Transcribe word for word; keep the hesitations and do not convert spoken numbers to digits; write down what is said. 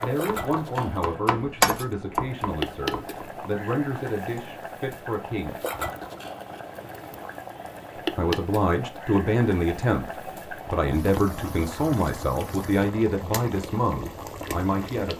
There is one form, however, in which the fruit is occasionally served, that renders it a dish fit for a king. I was obliged to abandon the attempt, but I endeavored to console myself with the idea that by this mode I might yet